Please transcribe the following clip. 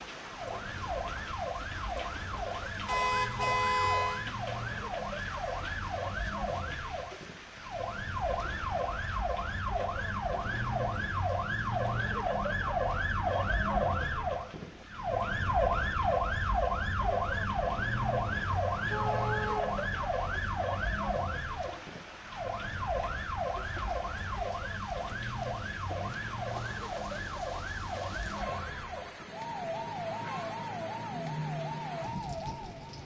(no speech)